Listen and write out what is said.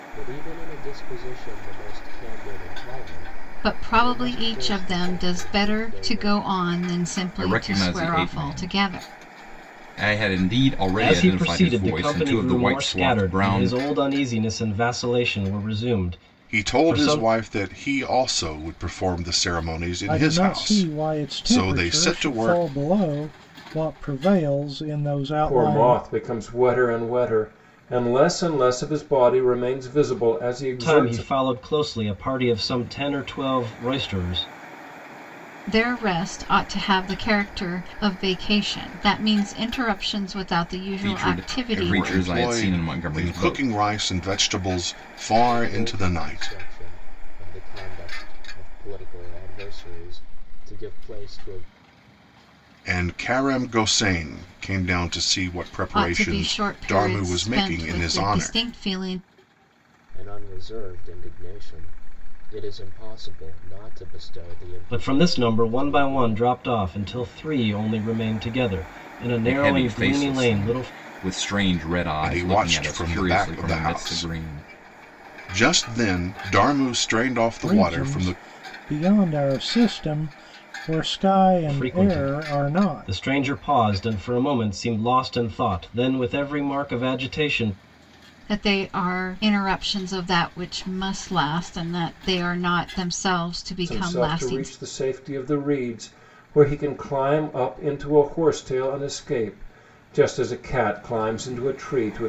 But even in a disposition the most candid and tolerant, but probably each of them does better to go on than simply to swear off altogether. I had indeed already identified his voice, and two of the white scattered brown. His old uneasiness and vacillation were resumed. He told his wife that he also would perform the ceremonies in his house. See why its so they set to work. Fall below what prevails in those outlying. Poor Moth becomes wetter and wetter, and less of his body remains visible as he exerts. He followed closely a party of some 10 or 12 roisterers. Their rest ought to have the character of vacation. That means interruptions without the usual activity. Were employed in cooking rice and vegetables far into the night. Of the conduct of political adversaries to give place to and Karam Gosain came down to see what preparations Dharmu was making in his honor. Distinct feeling and unreserved indignation. It is impossible not to bestow the... But from this number, one by one dropped off until 3 only remained together in a narrow and gloomy lane, with strange red eyes. And he watched from the back of the house. Just then, Dharmu strained off the water from the... Beyond our system, where sky and air are not. The stranger paused and for a moment seemed lost in thought. Then, with every mark of agitation, that they are interruptions of that which must last, and that they are not themselves to become lasting. To reach the safety of the reeds, where he can climb up into a horsetail and escape, just as a cat climbs into a tree to